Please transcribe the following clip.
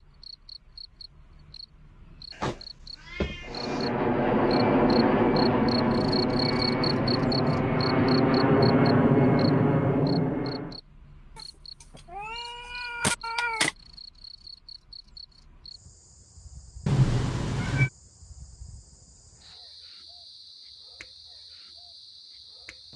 (no speech)